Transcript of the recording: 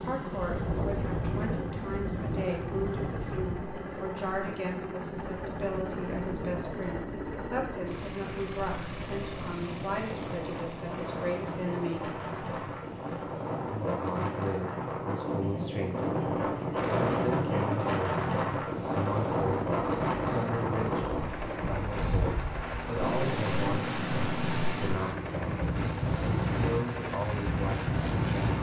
Harcourt would have 20 times a day wounded the feelings, or jarred against the susceptibility of his best friend. Upton could not be brought to trench upon the slightest prejudice of his greatest enemy. Our hearts then was full of strangers. Some of them came for peace, some on foot, some were rich, some were poor, but all had one in common, the mountain tops. The snows always whitened them.